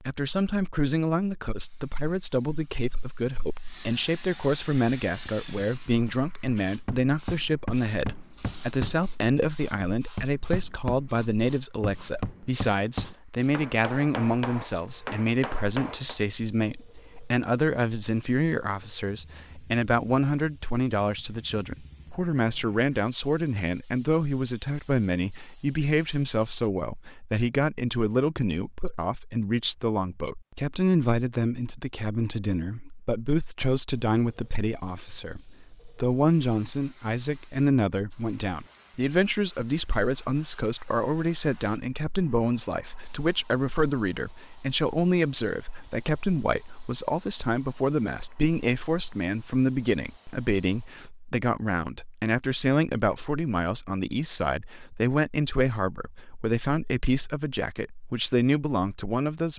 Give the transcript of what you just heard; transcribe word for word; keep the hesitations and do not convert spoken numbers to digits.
After some time cruising along the coast, the pirates doubled the Cape of Good Hope and shaped their course for Madagascar, where, being drunk and mad, they knocked their ship on the head, at the south end of the island, at a place called by the natives Alexa. Besides, they made a gathering among themselves, and made a present to Stacy's mate, and other of his inferior officers, and about one hundred twenty dollars to the children. Quartermaster ran down sword in hand, and though he was attacked by many, he behaved himself so well, that he got into a little canoe, put off, and reached the longboat. Captain invited them into the cabin to dinner, but Booth chose to dine with the petty officer. The one Johnson, Isaac, and another went down. The adventures of these pirates on this coast are already set down in Captain Bowen's life, to which I refer the reader, and shall only observe that Captain White was all this time before the mast, being a forced man from the beginning. Abating, they got round, and after sailing about forty miles on the east side, they went into a harbour, where they found a piece of a jacket, which they knew belonged to one of those